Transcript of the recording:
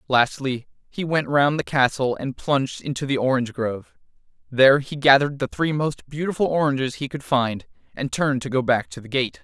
Lastly, he went round the castle and plunged into the orange grove. There he gathered the 3 most beautiful oranges he could find, and turned to go back to the gate.